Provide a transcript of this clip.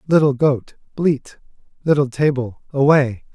Little goat, bleat. Little table, away.